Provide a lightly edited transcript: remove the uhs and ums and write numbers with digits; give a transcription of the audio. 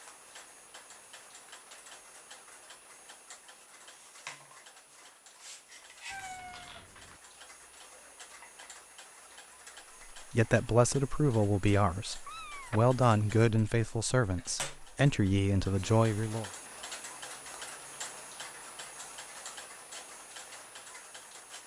Yet that blessed approval will be ours. Well done, good and faithful servants. Enter ye into the joy of your Lord.